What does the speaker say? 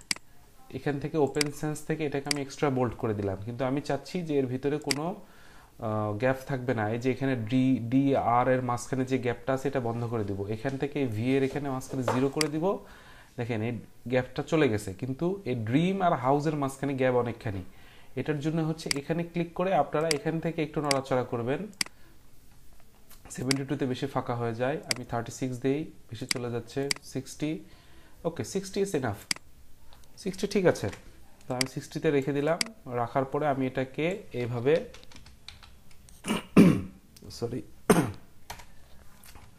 এখান থেকে open sense থেকে এটাকে আমি এক্সট্রা বোল্ড করে দিলাম, কিন্তু আমি চাচ্ছি যে এর ভিতরে কোনো গ্যাপ থাকবে না। এই যে এখানে ডি আর এর মাঝখানে যে গ্যাপটা আছে এটা বন্ধ করে দিব। এখান থেকে ভি এর এখানে মাঝখানে 0 করে দিব। দেখেন এই গ্যাপটা চলে গেছে, কিন্তু এই ড্রিম আর হাউসের মাঝখানে গ্যাপ অনেকখানি। এটার জন্য হচ্ছে এখানে ক্লিক করে আপনারা এখান থেকে একটু নড়াচড়া করবেন। 72-তে বেশি ফাঁকা হয়ে যায়, আমি 36 দেই, বেশি চলে যাচ্ছে 60। ওকে, 60 ইজ এনাফ, 60 ঠিক আছে। তো আমি 60-তে রেখে দিলাম। রাখার পরে আমি এটাকে এইভাবে